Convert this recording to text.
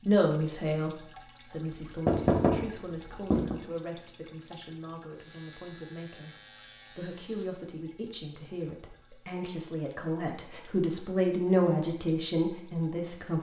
"No, Miss Hale," said Mrs. Thornton, with truthfulness causing her to arrest the confession Margaret was on the point of making, though her curiosity was itching to hear it, anxiously at Colette, who displayed no agitation in this complication.